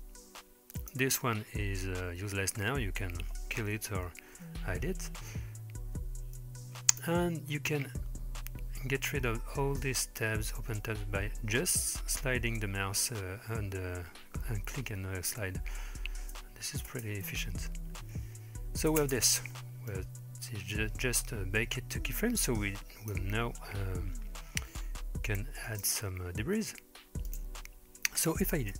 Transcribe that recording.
This one is useless now, you can kill it or hide it. And you can get rid of all these tabs, open tabs, by just sliding the mouse and click and slide. This is pretty efficient. So we have this. Well, just bake it to keyframes, so we will now can add some debris. So if I